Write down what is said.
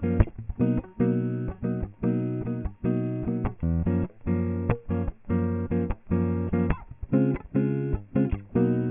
(no speech)